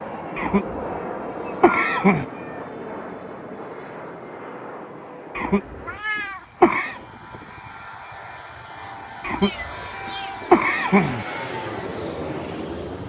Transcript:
(no speech)